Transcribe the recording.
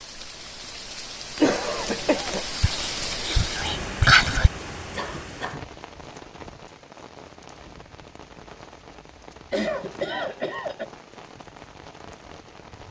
(no speech)